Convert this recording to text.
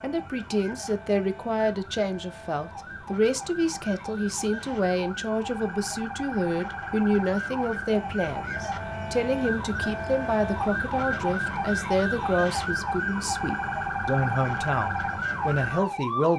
Under pretense that they required a change of felt, the rest of his cattle he sent away in charge of a Basotho herd who knew nothing of their plans, telling him to keep them by the Crocodile Drift as there the grass was good and sweet. His own hometown, when a healthy, well